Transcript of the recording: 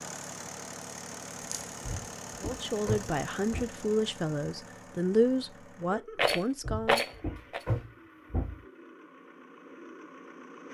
Once shouldered by 100 foolish fellows, then lose what once gone